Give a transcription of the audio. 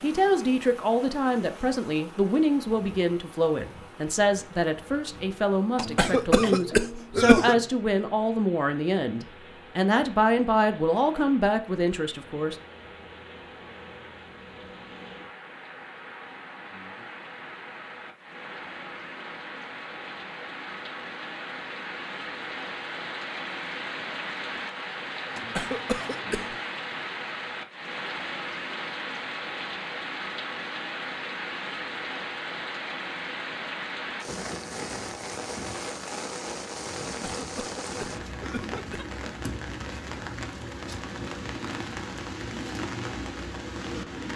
He tells Dietrich all the time that presently the winnings will begin to flow in, and says that at first a fellow must expect to lose, so as to win all the more in the end, and that by and by it will all come back with interest, of course.